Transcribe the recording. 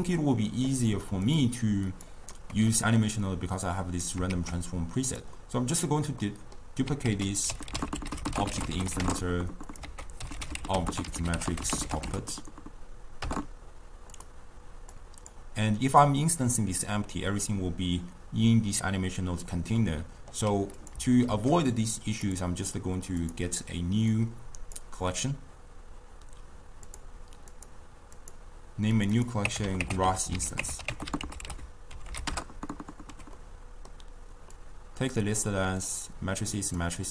it will be easier for me to use animation node because I have this random transform preset. So I'm just going to duplicate this object in center, object matrix output. And if I'm instancing this empty, everything will be in this animation node container. So to avoid these issues, I'm just going to get a new collection. Name a new collection grass instance. Take the listed as matrices